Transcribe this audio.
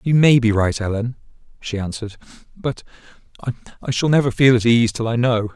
"You may be right, Ellen," she answered, "but I shall never feel at ease till I know.